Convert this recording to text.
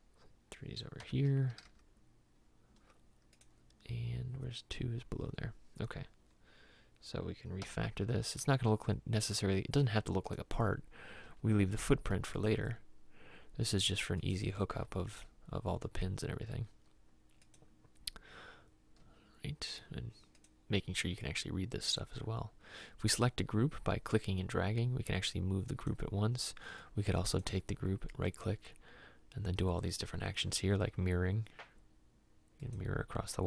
3 is over here. And where's 2 is below there. Okay. So we can refactor this. It's not going to look like necessarily, it doesn't have to look like a part. We leave the footprint for later. This is just for an easy hookup of all the pins and everything. Right, and making sure you can actually read this stuff as well. If we select a group by clicking and dragging, we can actually move the group at once. We could also take the group, right click, and then do all these different actions here, like mirroring. You can mirror across the